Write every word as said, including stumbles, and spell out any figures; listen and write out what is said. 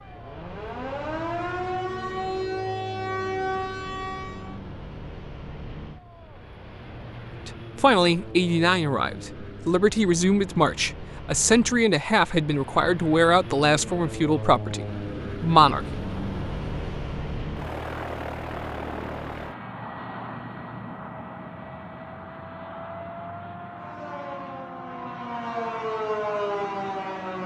Finally, eighty-nine arrived. The Liberty resumed its march. A century and a half had been required to wear out the last form of feudal property, monarchy.